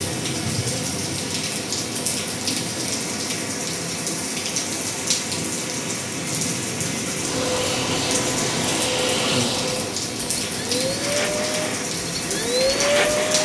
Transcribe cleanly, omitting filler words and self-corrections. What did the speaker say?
(no speech)